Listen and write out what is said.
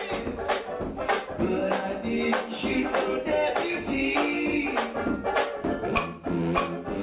(no speech)